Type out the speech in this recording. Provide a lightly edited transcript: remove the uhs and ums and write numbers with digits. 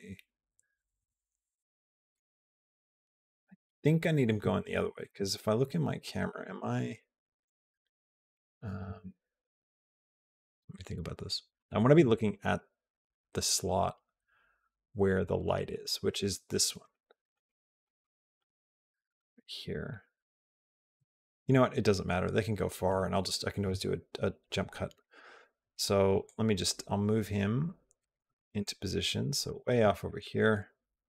I think I need him going the other way, because if I look in my camera, am I... let me think about this. I want to be looking at the slot where the light is, which is this one. Here. You know what? It doesn't matter. They can go far, and I can always do a jump cut. So let me I'll move him into position. So way off over here.